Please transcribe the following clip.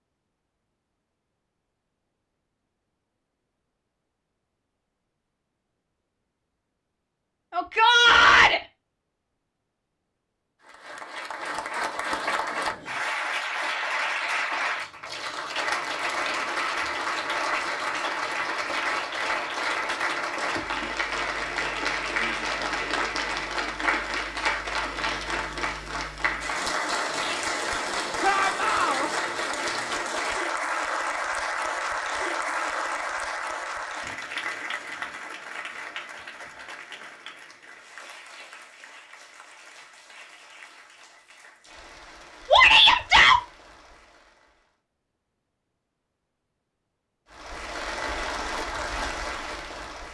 Oh, God!